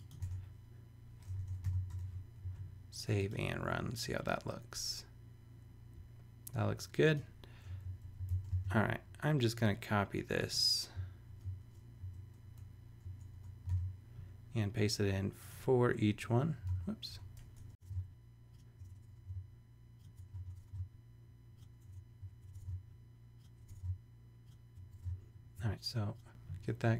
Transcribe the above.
Save and run, see how that looks. That looks good. All right, I'm just gonna copy this and paste it in for each one. Whoops. All right, so get that